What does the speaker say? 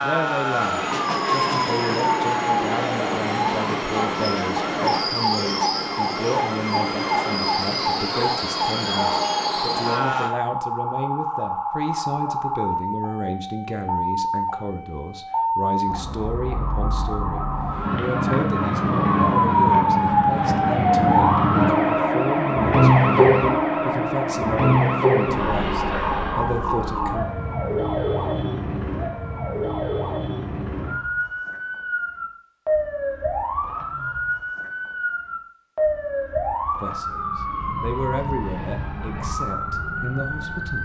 Well, my love, just before we left, check the weather again. Very cold days, often with people who are not back from the pub, but the greatest tenderness. But Dion is allowed to remain with them. 3 sides of the building were arranged in galleries and corridors, rising story upon story. We are told that these long, narrow rooms, if placed in time, will cover 4 miles of ground. We can fancy how they look forward to rest, and then thought of coming. Vessels. They were everywhere except in the hospital.